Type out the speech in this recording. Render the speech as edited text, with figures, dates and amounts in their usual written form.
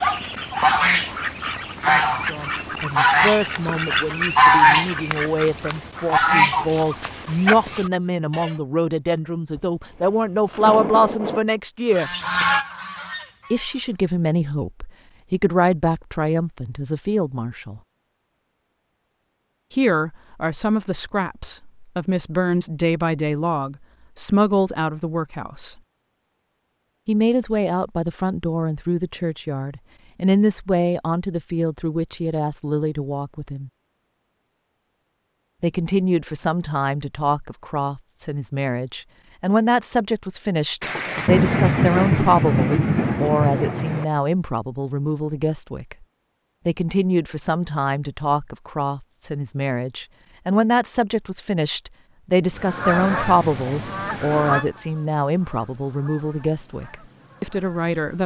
In the first moment when you used to be nigging away at them 14 balls, knocking them in among the rhododendrons as though there weren't no flower blossoms for next year. If she should give him any hope, he could ride back triumphant as a field marshal. Here are some of the scraps of Miss Burns' day-by-day log, smuggled out of the workhouse. He made his way out by the front door and through the churchyard, and in this way onto the field through which he had asked Lily to walk with him. They continued for some time to talk of Crofts and his marriage, and when that subject was finished, they discussed their own probable, or as it seemed now improbable, removal to Guestwick. They continued for some time to talk of Crofts and his marriage, and when that subject was finished, they discussed their own probable, or as it seemed now improbable, removal to Guestwick. Gifted a writer that